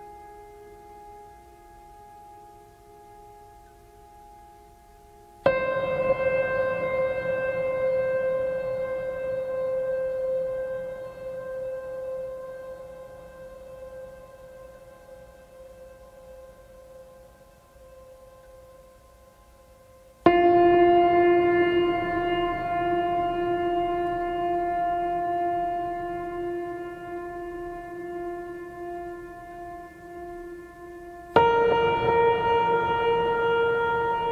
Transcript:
(no speech)